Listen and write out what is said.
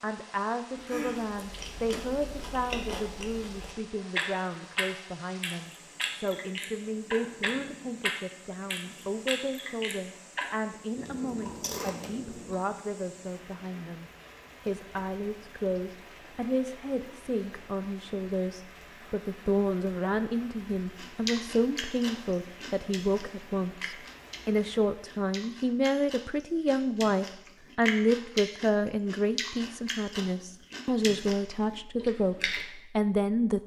And as the trouble ran, they heard the sound of the broom sweeping the ground close behind them. So instantly they threw the handkerchief down over their shoulder, and in a moment a deep, broad river flowed behind them. His eyelids closed, and his head sank on his shoulders. But the thorns ran into him and were so painful that he woke at once. In a short time he married a pretty young wife, and lived with her in great peace and happiness. Trousers were attached to the rope, and then the